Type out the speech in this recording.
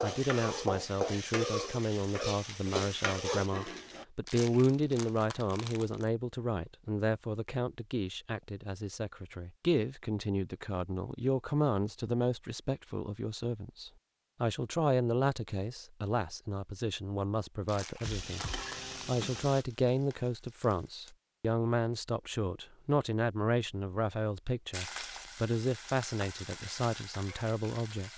I did announce myself. In truth, I was coming on the path of the Maréchal de Gramont, but being wounded in the right arm, he was unable to write, and therefore the Count de Guiche acted as his secretary. Give, continued the cardinal, your commands to the most respectful of your servants. I shall try in the latter case, alas, in our position one must provide for everything. I shall try to gain the coast of France. The young man stopped short, not in admiration of Raphael's picture, but as if fascinated at the sight of some terrible object.